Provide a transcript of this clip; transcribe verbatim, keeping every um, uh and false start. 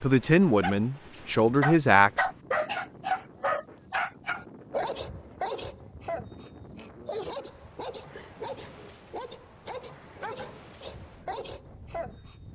The Tin Woodman shouldered his axe